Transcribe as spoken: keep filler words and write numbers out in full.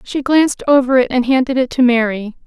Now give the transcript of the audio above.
She glanced over it and handed it to Mary.